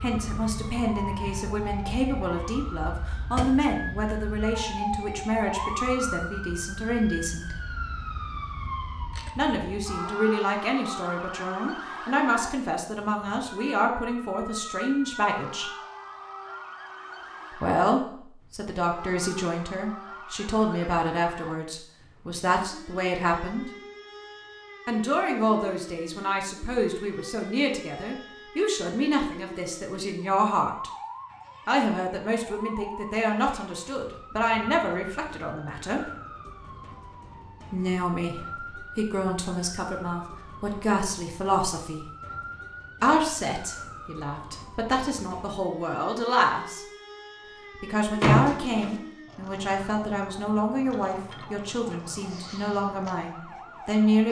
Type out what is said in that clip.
Hence, it must depend in the case of women capable of deep love on the men whether the relation into which marriage betrays them be decent or indecent. None of you seem to really like any story but your own, and I must confess that among us we are putting forth a strange baggage. Well, said the doctor as he joined her. She told me about it afterwards. Was that the way it happened? And during all those days when I supposed we were so near together, you showed me nothing of this that was in your heart. I have heard that most women think that they are not understood, but I never reflected on the matter. Naomi, he groaned from his covered mouth, what ghastly philosophy. Our set, he laughed, but that is not the whole world, alas. Because when the hour came, in which I felt that I was no longer your wife, your children seemed no longer mine, then merely